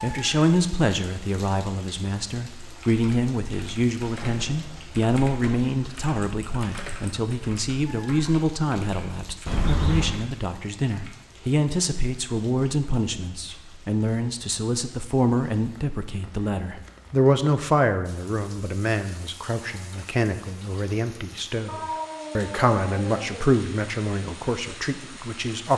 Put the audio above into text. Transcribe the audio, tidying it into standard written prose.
After showing his pleasure at the arrival of his master, greeting him with his usual attention, the animal remained tolerably quiet until he conceived a reasonable time had elapsed for the preparation of the doctor's dinner. He anticipates rewards and punishments, and learns to solicit the former and deprecate the latter. There was no fire in the room, but a man was crouching mechanically over the empty stove. Very common and much approved matrimonial course of treatment, which is